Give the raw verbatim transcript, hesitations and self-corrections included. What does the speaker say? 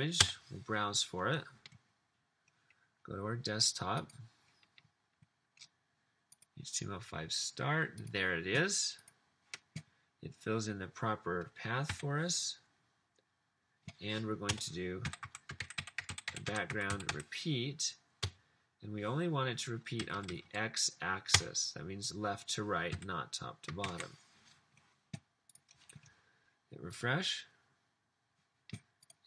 We'll browse for it. Go to our desktop. H T M L five start. There it is. It fills in the proper path for us. And we're going to do the background repeat. And we only want it to repeat on the x-axis. That means left to right, not top to bottom. Hit refresh.